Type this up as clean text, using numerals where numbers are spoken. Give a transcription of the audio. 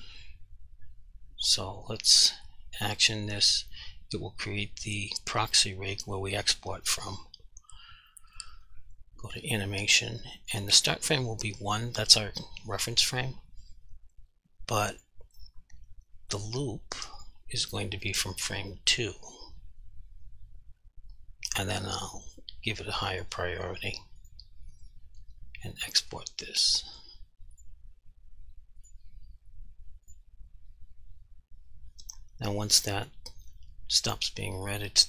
So let's action this. It will create the proxy rig where we export from. Go to animation, and the start frame will be 1. That's our reference frame, but the loop is going to be from frame 2, and then I'll give it a higher priority and export this. Now once that stops being read, it's